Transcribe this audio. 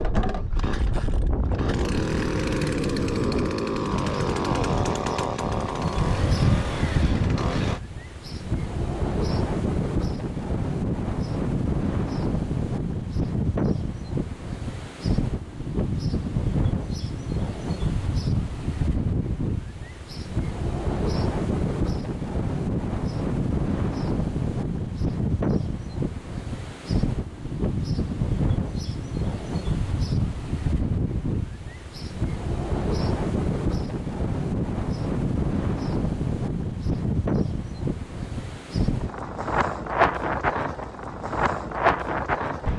(no speech)